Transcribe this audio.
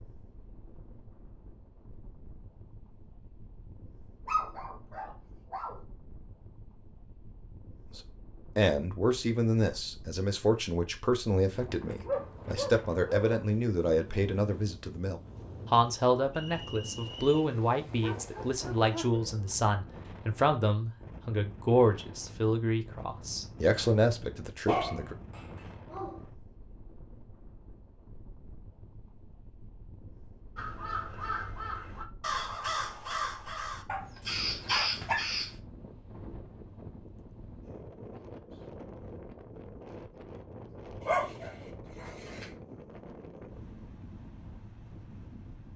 And, worse even than this, as a misfortune which personally affected me, my stepmother evidently knew that I had paid another visit to the mill. Hans held up a necklace of blue and white beads that glistened like jewels in the sun, and from them hung a gorgeous filigree cross. The excellent aspect of the troops and the...